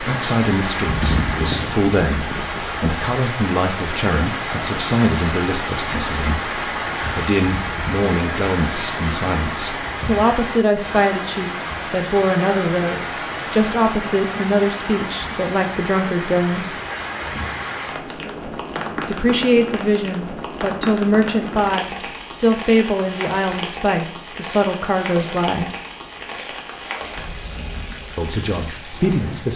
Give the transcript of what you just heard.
Outside in the streets, it was full day, and the colour and life of Charing had subsided into listlessness again, a dim, morning dullness and silence. Till opposite I spied a cheek that bore another rose, just opposite another speech that like the drunkard goes. Depreciate the vision, but till the merchant buy, still fable in the isle of spice, the subtle cargoes lie. Old Sir John, beating us for